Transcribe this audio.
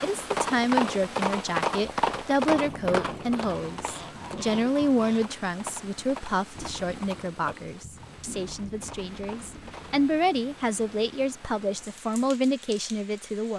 It's the time of jerking or jacket, doublet or coat, and hose, generally worn with trunks which were puffed short knickerbockers, conversations with strangers, and Baretti has of late years published a formal vindication of it to the world.